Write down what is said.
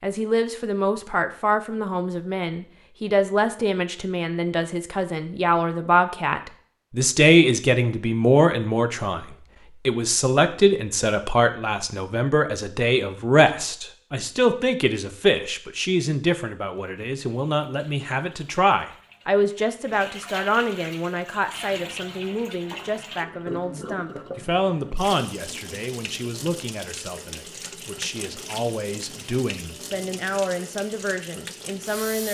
As he lives for the most part far from the homes of men, he does less damage to man than does his cousin, Yowler the bobcat. This day is getting to be more and more trying. It was selected and set apart last November as a day of rest. I still think it is a fish, but she is indifferent about what it is and will not let me have it to try. I was just about to start on again when I caught sight of something moving just back of an old stump. She fell in the pond yesterday when she was looking at herself in it, which she is always doing. Spend an hour in some diversion, in summer in their